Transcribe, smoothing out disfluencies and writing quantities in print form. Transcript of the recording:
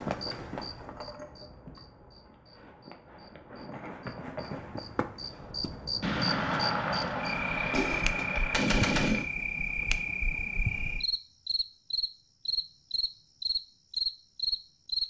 (no speech)